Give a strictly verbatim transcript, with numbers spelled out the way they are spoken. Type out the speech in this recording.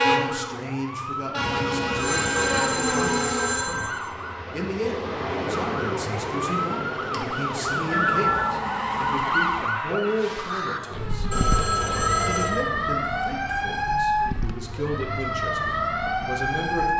some strange, forgotten pieces or abandoned gardens. In the end, it was our ancestors who won and became Simian kings and bequeathed the whole planet to us. It had never been thought for us. He was killed at Winchester, was a member of the